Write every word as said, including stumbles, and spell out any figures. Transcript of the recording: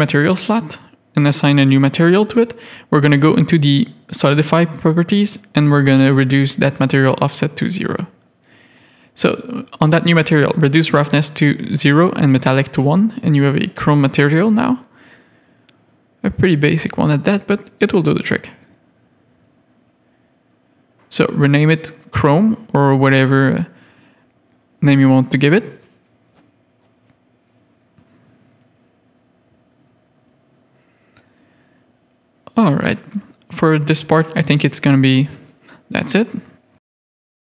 material slot and assign a new material to it, we're going to go into the solidify properties and we're going to reduce that material offset to zero. So on that new material, reduce roughness to zero and metallic to one, and you have a chrome material now. A pretty basic one at that, but it will do the trick. So rename it chrome or whatever name you want to give it. All right, for this part, I think it's going to be, that's it.